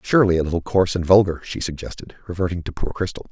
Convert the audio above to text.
"Surely a little coarse and vulgar," she suggested, reverting to poor Crystal.